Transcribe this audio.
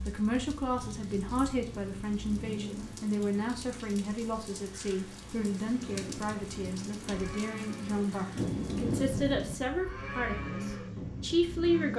The commercial classes had been hard hit by the French invasion, and they were now suffering heavy losses at sea through the Dunkirk privateers led by the daring Jean Bart. It consisted of several articles, chiefly regarding